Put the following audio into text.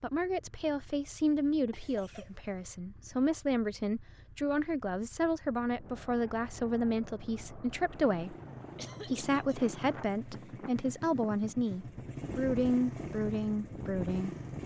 but Margaret's pale face seemed a mute appeal for comparison, so Miss Lamberton drew on her gloves, settled her bonnet before the glass over the mantelpiece, and tripped away. He sat with his head bent and his elbow on his knee, brooding, brooding, brooding.